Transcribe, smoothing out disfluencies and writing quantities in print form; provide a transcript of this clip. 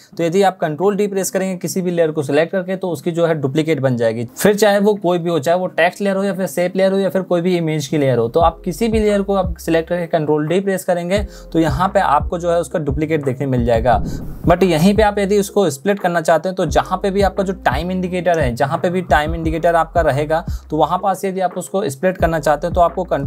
तो यदि आप कंट्रोल डी प्रेस करेंगे किसी भी लेयर को सिलेक्ट करके तो उसकी जो है डुप्लीकेट बन जाएगी। फिर चाहे वो कोई भी हो, चाहे वो टेक्स्ट लेयर हो या फिर शेप लेयर हो या फिर कोई भी इमेज की लेयर हो, तो आप किसी भी लेयर को आप सिलेक्ट करके कंट्रोल डी प्रेस करेंगे तो यहाँ पे आपको जो है उसका डुप्लीकेट देखने मिल जाएगा। बट यहीं पे आप यदि उसको स्प्लिट करना चाहते हैं तो जहाँ पे भी आपका जो टाइम इंडिकेटर है, जहाँ पे भी टाइम इंडिकेटर आपका रहेगा तो वहाँ पास यदि आप उसको स्प्लिट करना चाहते हैं तो आपको